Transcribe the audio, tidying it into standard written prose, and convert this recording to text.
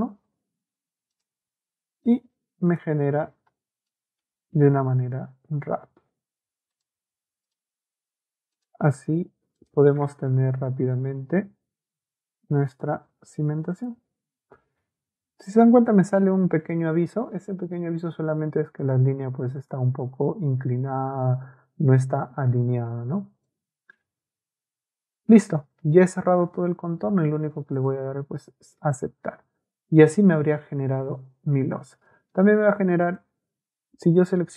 y me genera de una manera rápida. Así podemos tener rápidamente nuestra cimentación. Si se dan cuenta, me sale un pequeño aviso. Ese pequeño aviso solamente es que la línea pues está un poco inclinada, no está alineada, ¿no? Listo, ya he cerrado todo el contorno y lo único que le voy a dar pues es aceptar. Y así me habría generado mi losa. También me va a generar, si yo selecciono